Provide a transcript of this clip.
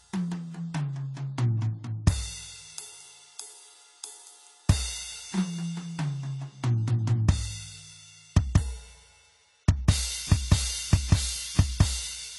(no speech)